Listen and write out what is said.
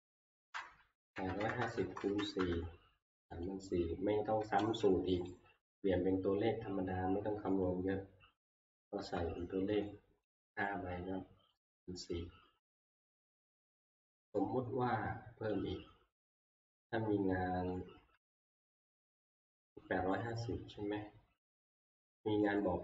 850 คูณ 4 3,400ไม่ต้องซ้ำสูตรอีกเปลี่ยนเป็นตัวเลขธรรมดาไม่ต้องคำนวณเยอะก็ใส่เป็นตัวเลข5 ใบครับ4สมมติว่าเพิ่มอีกถ้ามีงาน850ใช่ไหมมีงานบอก